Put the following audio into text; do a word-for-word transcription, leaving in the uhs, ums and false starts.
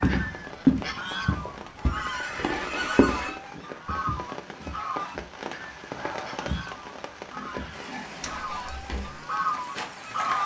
(no speech)